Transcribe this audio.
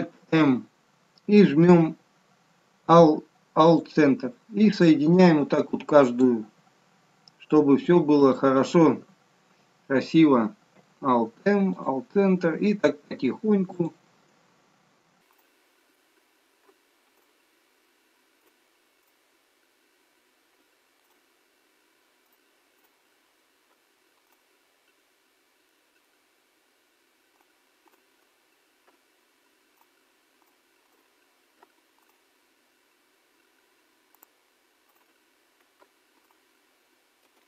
M и жмем Alt-Center. И соединяем вот так вот каждую, чтобы все было хорошо, красиво. Alt-M, Alt-Center и так потихоньку.